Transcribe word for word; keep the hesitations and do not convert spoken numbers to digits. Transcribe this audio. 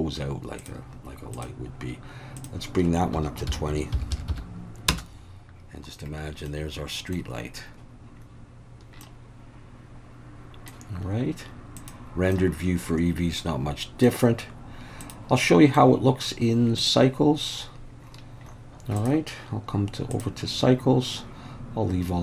goes out like a like a light would be. Let's bring that one up to twenty. And just imagine there's our street light. All right. Rendered view for E Vs, not much different. I'll show you how it looks in cycles. All right, I'll come to over to cycles. I'll leave all